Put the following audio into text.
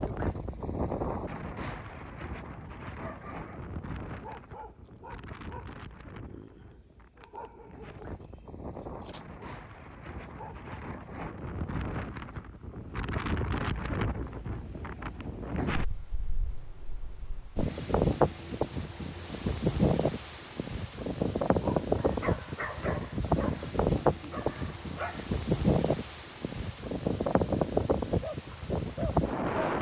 Okay.